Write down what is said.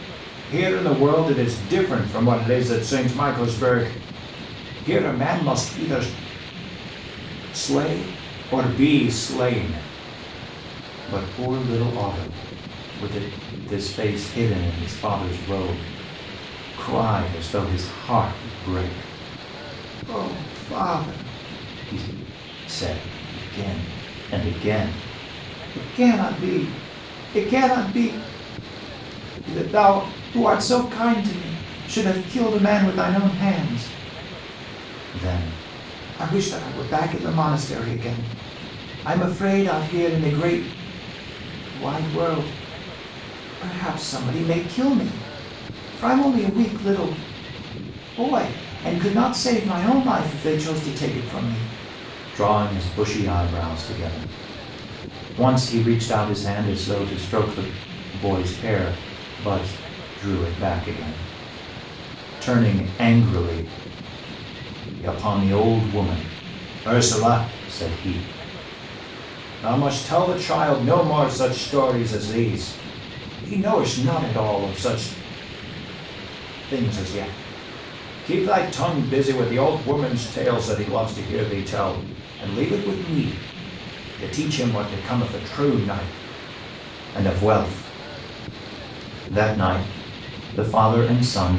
Here in the world it is different from what it is at St. Michaelsburg. Here a man must either slay or be slain. But poor little Otto, with his face hidden in his father's robe, cried as though his heart would break. "Oh, Father," he said again and again, "it cannot be, that thou, who art so kind to me, should have killed a man with thine own hands." Then, "I wish that I were back in the monastery again. I'm afraid out here in the great, wide world, perhaps somebody may kill me, for I'm only a weak little boy, and could not save my own life if they chose to take it from me," drawing his bushy eyebrows together. Once he reached out his hand as though to stroke the boy's hair, but drew it back again. Turning angrily upon the old woman, "Ursula," said he, "thou must tell the child no more such stories as these. He knoweth not at all of such things as yet. Keep thy tongue busy with the old woman's tales that he loves to hear thee tell, and leave it with me to teach him what becometh a true knight, and of wealth." That night, the father and son